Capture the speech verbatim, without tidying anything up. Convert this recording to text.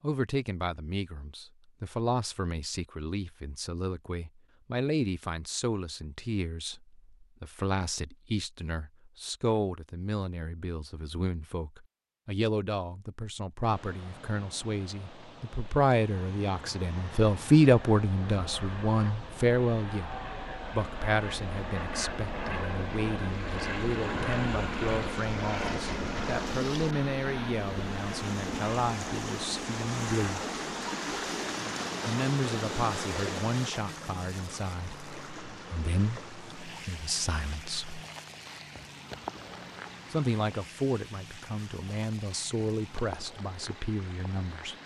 Overtaken by the megrims, the philosopher may seek relief in soliloquy. My lady finds solace in tears. The flaccid Easterner scold at the millinery bills of his womenfolk. A yellow dog, the personal property of Colonel Swayze, the proprietor of the Occidental, fell feet upward in the dust with one farewell yelp. Buck Patterson had been expecting and awaiting his little ten by twelve frame office that preliminary yell announcing that Calliope was speeding blue. The members of the posse heard one shot fired inside, and then there was silence. Something like a fort it might become to a man thus sorely pressed by superior numbers.